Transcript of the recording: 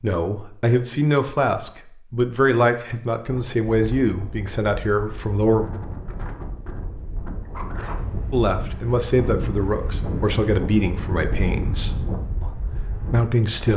No, I have seen no flask, but very like have not come the same way as you, being sent out here from lower left, and must save that for the rooks, or shall get a beating for my pains. Mounting still.